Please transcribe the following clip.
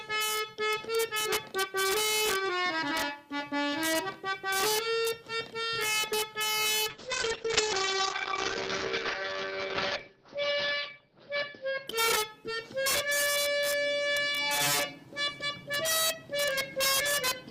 (no speech)